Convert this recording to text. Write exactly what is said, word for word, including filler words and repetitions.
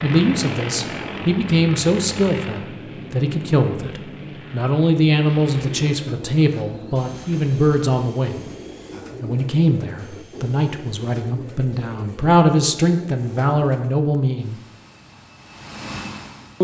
In the use of this, he became so skillful that he could kill with it, not only the animals of the chase for the table, but even birds on the wing. And when he came there, the knight was riding up and down, proud of his strength and valor and noble mien.